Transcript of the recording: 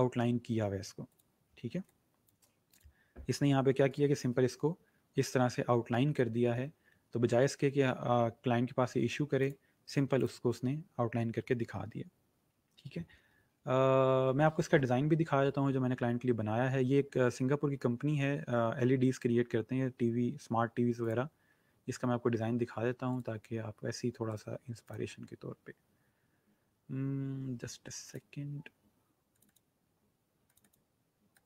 Outline किया हुआ है इसको, ठीक है। इसने यहाँ पे क्या किया कि सिंपल इसको इस तरह से आउटलाइन कर दिया है। तो बजाय इसके कि क्लाइंट के पास से इशू करे, सिंपल उसको उसने आउटलाइन करके दिखा दिया, ठीक है। मैं आपको इसका डिज़ाइन भी दिखा देता हूँ जो मैंने क्लाइंट के लिए बनाया है। ये एक सिंगापुर की कंपनी है, LEDs क्रिएट करते हैं, टीवी, स्मार्ट टीवीज़ वगैरह। इसका मैं आपको डिज़ाइन दिखा देता हूँ ताकि आप वैसे ही थोड़ा सा इंस्पायरेशन के तौर पे। Just a second.